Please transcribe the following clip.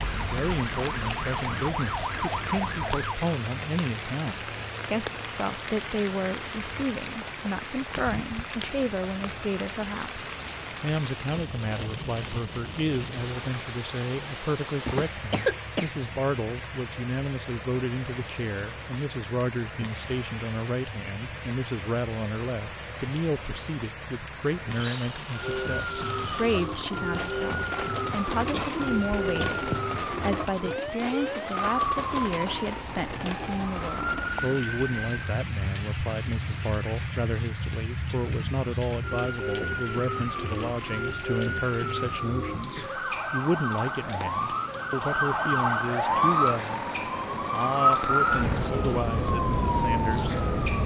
Very important in present business. It can't be postponed on any account. Guests felt that they were receiving, not conferring, a favor when they stayed at her house. Sam's account of the matter, replied Burford, is, I will venture to say, a perfectly correct one. Mrs. Bartles was unanimously voted into the chair, and Mrs. Rogers being stationed on her right hand, and Mrs. Rattle on her left, the meal proceeded with great merriment and success. Grave she found herself, and positively more weighted, as by the experience of the lapse of the year she had spent in seeing the world. Oh, you wouldn't like that man, replied Mrs. Bartle, rather hastily, for it was not at all advisable, with reference to the lodgings, to encourage such notions. You wouldn't like it, man, for what her feelings is too well. Ah, poor thing, so do I, said Mrs. Sanders.